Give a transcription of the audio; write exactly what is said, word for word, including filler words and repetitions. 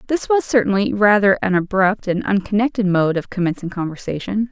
This was certainly rather an abrupt and unconnected mode of commencing conversation.